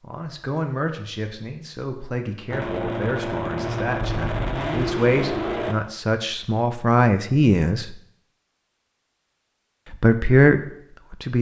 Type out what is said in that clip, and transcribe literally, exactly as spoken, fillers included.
Honest-going merchant ships ain't so plaguey careful with their spars as that chap. Leastways, not such small fry as he is. But appear to be